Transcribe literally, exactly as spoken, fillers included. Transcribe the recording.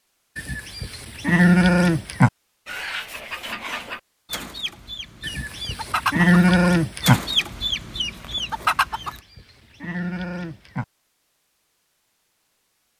(no speech)